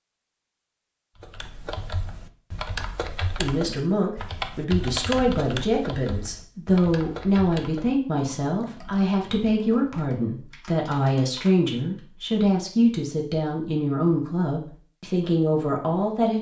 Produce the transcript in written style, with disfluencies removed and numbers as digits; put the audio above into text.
And Mr. Monk would be destroyed by the Jacobins. Though, now I bethink myself, I have to beg your pardon, that I, a stranger, should ask you to sit down in your own club, thinking over all that had